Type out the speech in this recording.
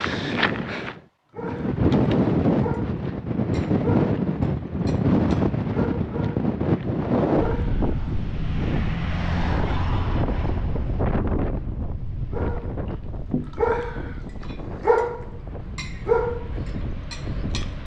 (no speech)